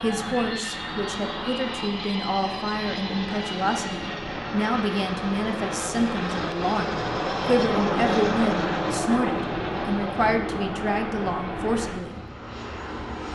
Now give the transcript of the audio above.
His horse, which had hitherto been all fire and impetuosity, now began to manifest symptoms of alarm, quivered in every limb, snorted, and required to be dragged along forcibly.